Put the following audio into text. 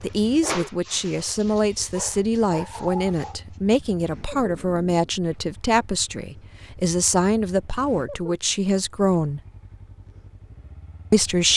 The ease with which she assimilates the city life when in it, making it a part of her imaginative tapestry, is a sign of the power to which she has grown. Oysters